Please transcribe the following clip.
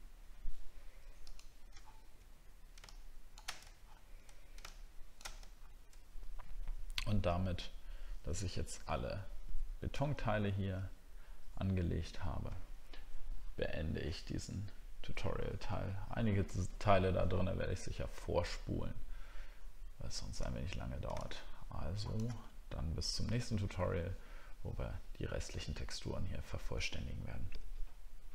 Und damit, dass ich jetzt alle Betonteile hier angelegt habe, beende ich diesen Tutorial-Teil. Einige Teile da drin werde ich sicher vorspulen, weil es sonst ein wenig lange dauert. Also dann bis zum nächsten Tutorial, wo wir die restlichen Texturen hier vervollständigen werden.